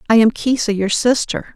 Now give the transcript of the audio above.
I am Kisa, your sister.